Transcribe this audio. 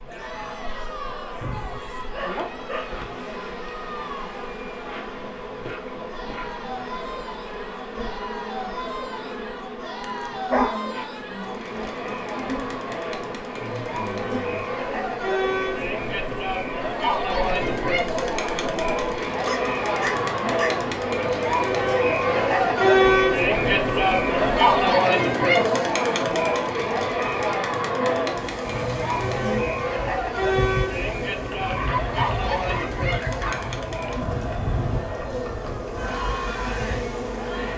Hola.